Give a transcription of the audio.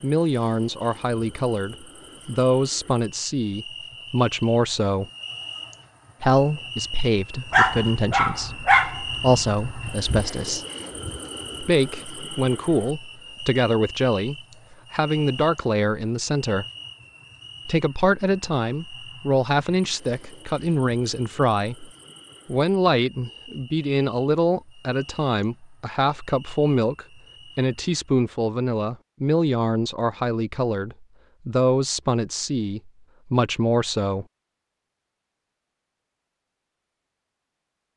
Mill yarns are highly colored. Those spun at sea, much more so. Hell is paved with good intentions. Also, asbestos. Make, when cool, together with jelly, having the dark layer in the center. Take a part at a time, roll 1/2 inch thick, cut in rings and fry. When light, beat in a little at a time, a 1/2 cupful milk, and a teaspoonful vanilla. Mill yarns are highly colored. Those spun at sea, much more so.